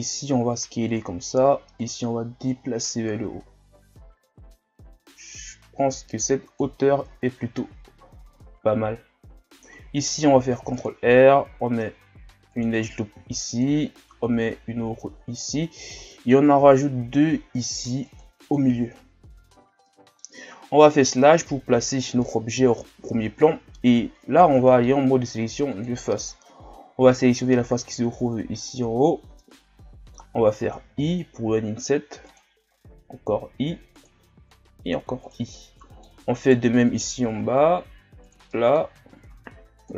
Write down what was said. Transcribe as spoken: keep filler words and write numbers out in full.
Ici, on va scaler comme ça. Ici, on va déplacer vers le haut. Je pense que cette hauteur est plutôt pas mal. Ici, on va faire contrôle R. On met une edge loop ici. On met une autre ici. Et on en rajoute deux ici au milieu. On va faire slash pour placer notre objet au premier plan. Et là, on va aller en mode de sélection de face. On va sélectionner la face qui se trouve ici en haut. On va faire I pour un inset. Encore I. Et encore I. On fait de même ici en bas. Là.